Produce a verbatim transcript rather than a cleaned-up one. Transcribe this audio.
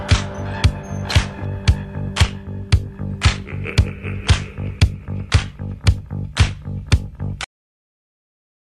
(no speech)